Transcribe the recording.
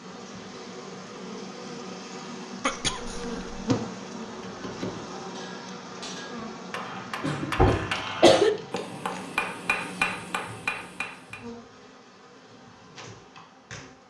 (no speech)